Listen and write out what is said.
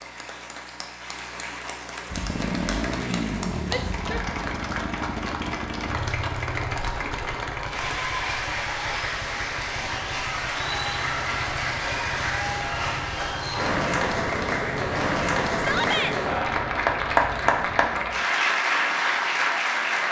Stop it!